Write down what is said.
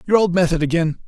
Your old method again.